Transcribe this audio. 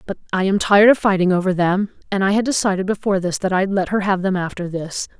But I am tired of fighting over them, and I had decided before this that I'd let her have them after this.